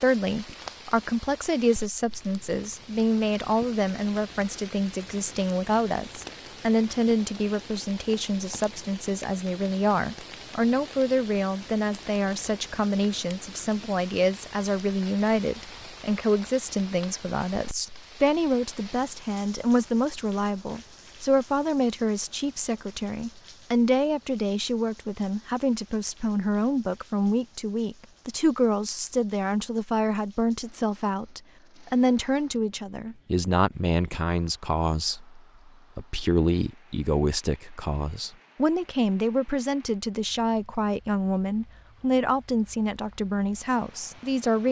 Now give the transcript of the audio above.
Thirdly, are complex ideas of substances, being made all of them in reference to things existing without us, and intended to be representations of substances as they really are no further real than as they are such combinations of simple ideas as are really united, and coexist in things without us. Fanny wrote the best hand and was the most reliable, so her father made her his chief secretary, and day after day she worked with him, having to postpone her own book from week to week. The two girls stood there until the fire had burnt itself out, and then turned to each other. Is not mankind's cause a purely egoistic cause? When they came, they were presented to the shy, quiet young woman whom they had often seen at Dr. Burney's house. These are